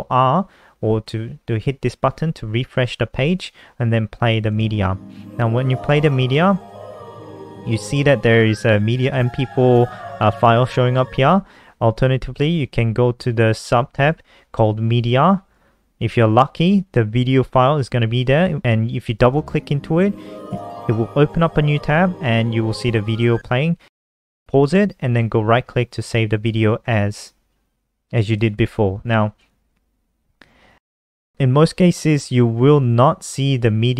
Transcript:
R or to hit this button to refresh the page and then play the media. Now when you play the media, you see that there is a media MP4 file showing up here. Alternatively, you can go to the sub tab called media. If you're lucky, the video file is going to be there, and if you double click into it, it will open up a new tab and you will see the video playing. Pause it and then go right click to save the video as you did before. Now, in most cases, you will not see the media